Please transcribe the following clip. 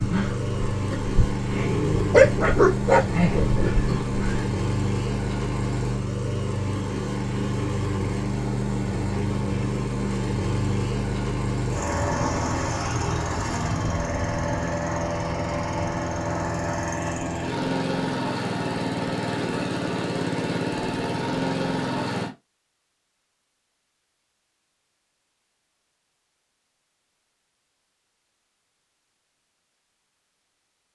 (no speech)